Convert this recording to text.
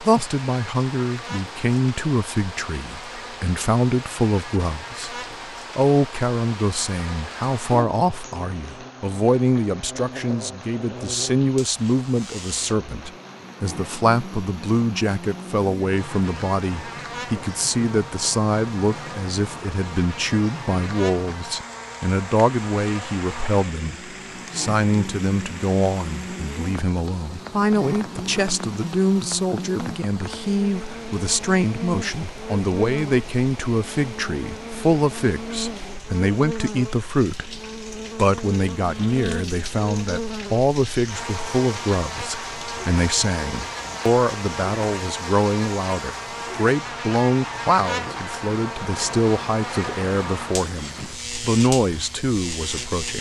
Exhausted by hunger, we came to a fig tree, and found it full of grubs. "Oh, Karam Gosain, how far off are you?" Avoiding the obstructions gave it the sinuous movement of a serpent. As the flap of the blue jacket fell away from the body, he could see that the side looked as if it had been chewed by wolves. In a dogged way he repelled them, signing to them to go on and leave him alone. Finally, the chest of the doomed soldier began to heave with a strained motion. On the way they came to a fig tree full of figs, and they went to eat the fruit. But when they got near, they found that all the figs were full of grubs, and they sang. The roar of the battle was growing louder. Great blown clouds had floated to the still heights of air before him. The noise, too, was approaching.